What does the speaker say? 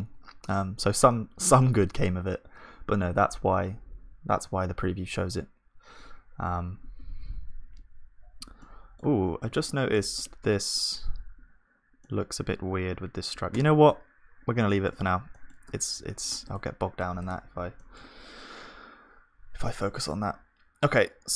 So some good came of it, but no, that's why the preview shows it. Ooh, I just noticed this looks a bit weird with this stripe. You know what? We're gonna leave it for now. I'll get bogged down in that if I focus on that. Okay.